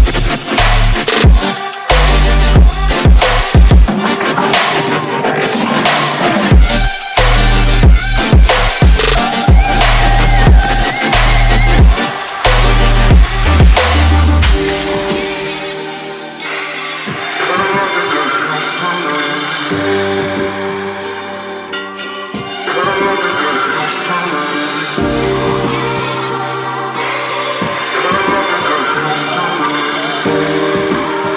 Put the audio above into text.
(no speech)